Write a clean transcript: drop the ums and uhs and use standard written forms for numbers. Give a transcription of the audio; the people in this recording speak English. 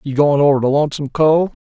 You going over to Lonesome Cove?